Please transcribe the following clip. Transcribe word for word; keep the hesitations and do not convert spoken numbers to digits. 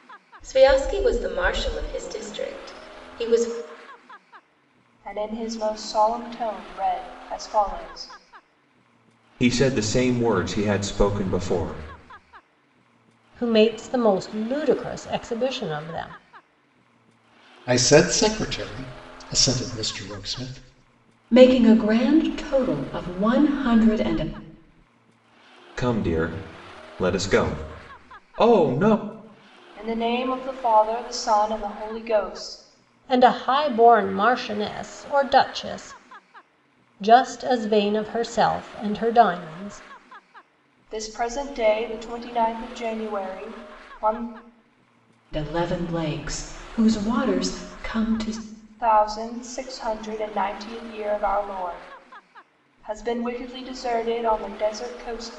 Sviazhsky was the marshal of his district. He was... And in his most solemn tone read as follows. He said the same words he had spoken before. Who makes the most ludicrous exhibition of them. I said secretary, assented Mister Rokesmith. Making a grand total of one hundred and... Come, dear, let us go. Oh, no! In the name of the Father, the Son, and the Holy Ghost. And a high-born marchioness or duchess, just as vain of herself and her diamonds. This present day, the twenty-ninth of January, on eleven lakes, whose waters come to thousand six hundred and ninetieth year of our Lord, has been wickedly deserted on the desert coast